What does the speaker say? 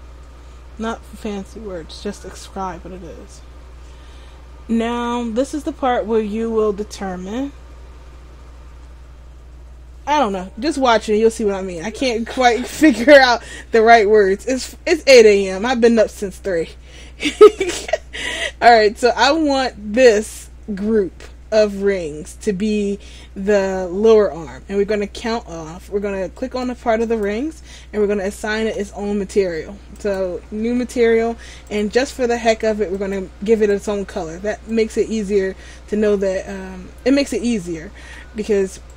Not fancy words, just describe what it is. Now, this is the part where you will determine. I don't know. Just watch it, you'll see what I mean. I can't quite figure out the right words. It's 8 a.m. I've been up since 3. Alright, so I want this group of rings to be the lower arm. And we're going to count off. We're going to click on the part of the rings, and we're going to assign it its own material. So, new material, and just for the heck of it, we're going to give it its own color. That makes it easier to know that, it makes it easier, because